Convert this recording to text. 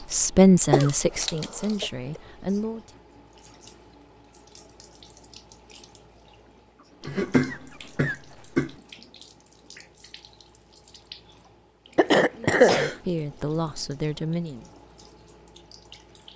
Spencer in the 16th century, and Lord... feared the loss of their dominion.